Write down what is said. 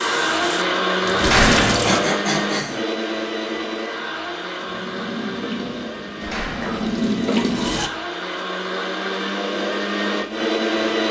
(no speech)